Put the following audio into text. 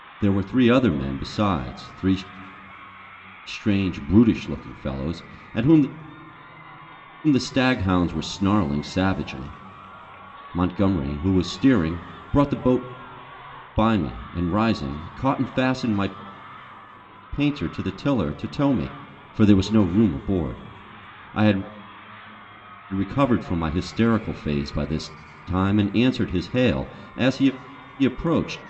There were 3 other men besides, 3 strange, brutish-looking fellows, at whom the staghounds were snarling savagely. Montgomery, who was steering, brought the boat by me, and rising, caught and fastened my painter to the tiller to tow me, for there was no room aboard. I had recovered from my hysterical phase by this time, and answered his hail as he approached,